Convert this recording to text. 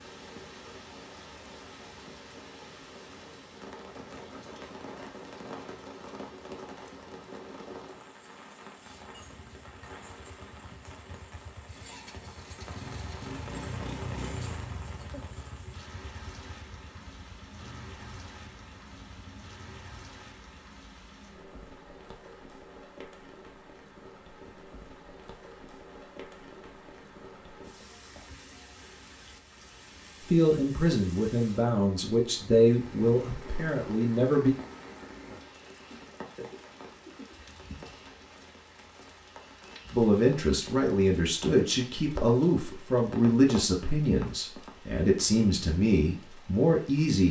feel imprisoned within bounds which they will apparently never be. Of interest, rightly understood, should keep aloof from religious opinions, and it seems to me more easy